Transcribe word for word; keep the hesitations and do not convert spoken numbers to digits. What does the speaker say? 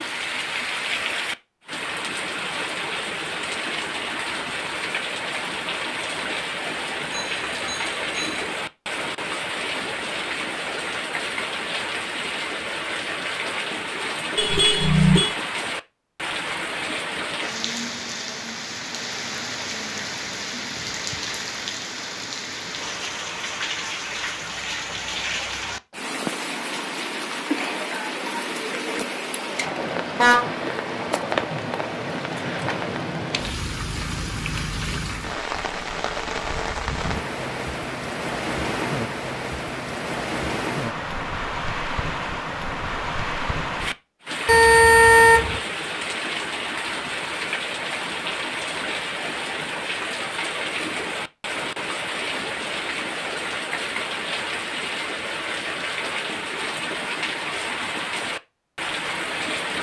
(no speech)